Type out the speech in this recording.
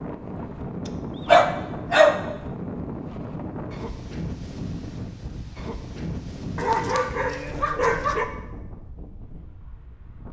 (no speech)